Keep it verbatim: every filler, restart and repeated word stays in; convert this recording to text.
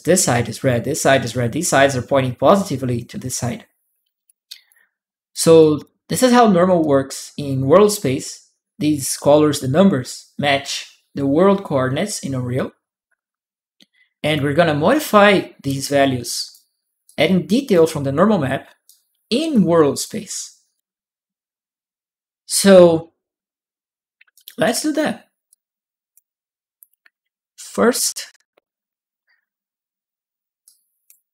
This side is red, this side is red. These sides are pointing positively to this side. So this is how normal works in world space. These colors, the numbers, match the world coordinates in Unreal. And we're gonna modify these values, adding details from the normal map in world space. So let's do that. First,